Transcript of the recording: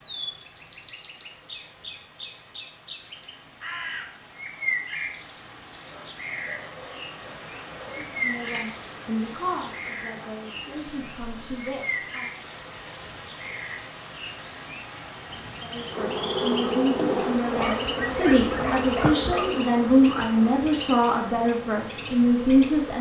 And the cost is that those things become too risky. To the a decision than whom I never saw a better verse in diseases